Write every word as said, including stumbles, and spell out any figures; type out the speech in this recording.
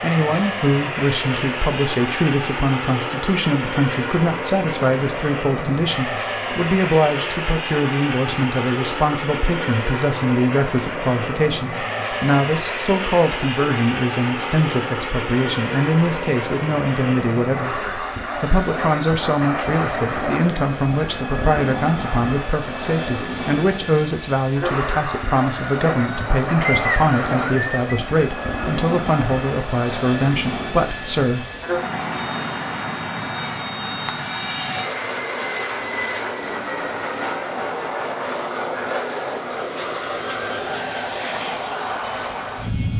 Anyone who, wishing to publish a treatise upon the constitution of the country, could not satisfy this threefold condition, would be obliged to procure the endorsement of a responsible patron possessing the requisite qualifications. Now this so-called conversion is an extensive expropriation, and in this case with no indemnity whatever. The public funds are so much real estate, the income from which the proprietor counts upon with perfect safety, and which owes its value to the tacit promise of the government to pay interest upon it at the established rate until the fundholder applies for redemption. But, sir,